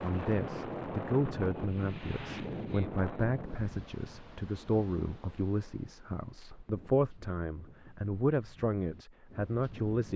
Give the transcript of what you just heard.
On this, the goatherd Melanthius went by back passages to the storeroom of Ulysses' house the fourth time, and would have strung it had not Ulysses